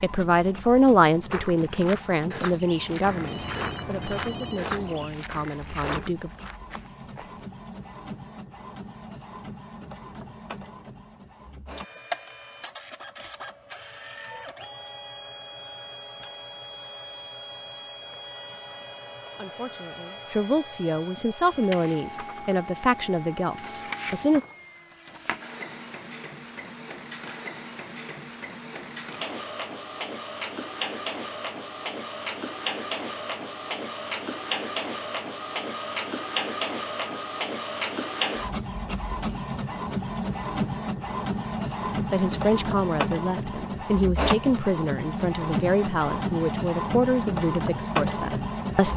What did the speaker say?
It provided for an alliance between the King of France and the Venetian government, for the purpose of making war incumbent upon the Duke of... Unfortunately, Trivulzio was himself a Milanese, and of the faction of the Guelphs. As soon as that his French comrades had left him, and he was taken prisoner in front of the very palace in which were the quarters of Ludovic's force set.